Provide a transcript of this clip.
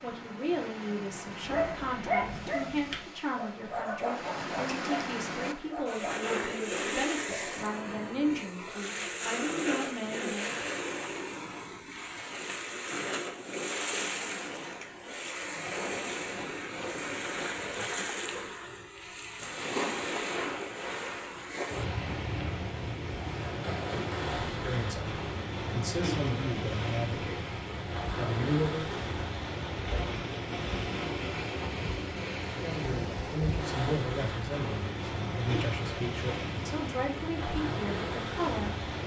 What you really need is some sharp content to enhance the charm of your country and to keep these great people with you for benefit rather than an injury to you. Fighting is not a man made. Great son. It insists on you being an advocate. Have a meeting with her? Governor, I'm interested in who her representative is. I think I should speak shortly. So dreadfully peculiar with the color